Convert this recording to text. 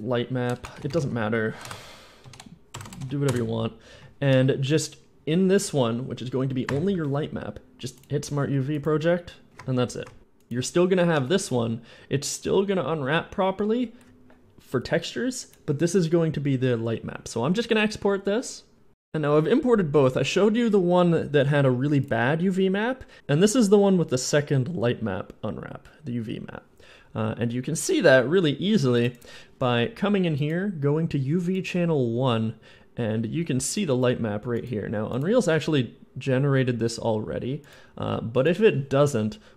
light map, it doesn't matter. Do whatever you want. And just in this one, which is going to be only your light map, just hit Smart UV project, and that's it. You're still gonna have this one. It's still gonna unwrap properly for textures, but this is going to be the light map. So I'm just gonna export this. And now I've imported both. I showed you the one that had a really bad UV map, and this is the one with the second light map unwrap, the UV map. And you can see that really easily by coming in here, going to UV channel 1, and you can see the light map right here. Now Unreal's actually generated this already, but if it doesn't,